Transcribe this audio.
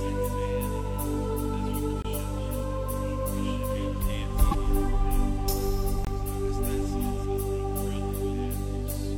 (no speech)